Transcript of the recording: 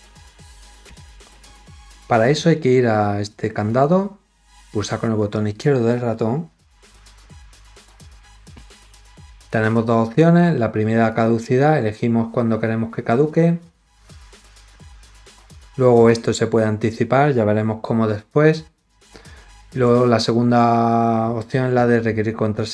Para eso hay que ir a este candado, pulsar con el botón izquierdo del ratón. Tenemos dos opciones, la primera caducidad, elegimos cuando queremos que caduque. Luego esto se puede anticipar, ya veremos cómo después. Luego la segunda opción es la de requerir contraseña.